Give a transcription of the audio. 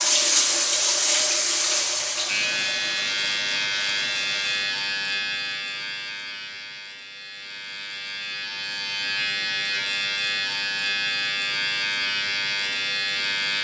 (no speech)